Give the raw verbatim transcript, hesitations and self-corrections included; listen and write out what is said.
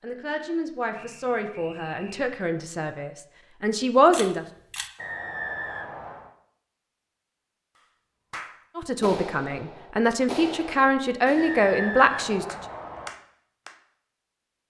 and the clergyman's wife was sorry for her and took her into service, and she was industrious. Not at all becoming, and that in future Karen should only go in black shoes to church.